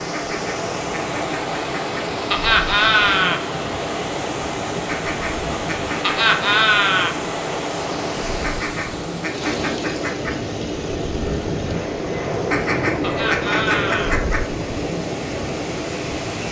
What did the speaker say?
(no speech)